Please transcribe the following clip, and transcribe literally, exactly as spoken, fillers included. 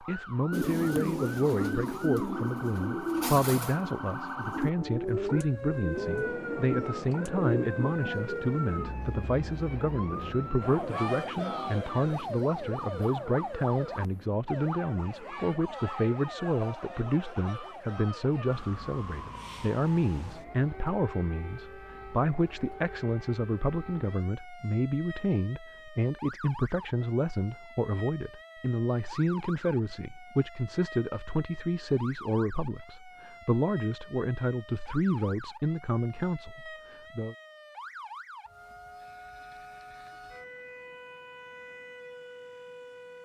If momentary rays of glory break forth from the gloom, while they dazzle us with a transient and fleeting brilliancy, they at the same time admonish us to lament that the vices of government should pervert the direction and tarnish the luster of those bright talents and exalted endowments for which the favored soils that produced them have been so justly celebrated. They are means, and powerful means, by which the excellences of republican government may be retained and its imperfections lessened or avoided. In the Lycian Confederacy, which consisted of twenty-three cities or republics, the largest were entitled to three votes in the Common Council, though